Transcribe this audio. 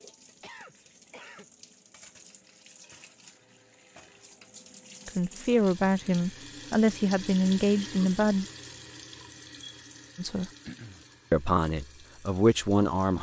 Couldn't feel about him unless he had been engaged in a bad upon it, of which one arm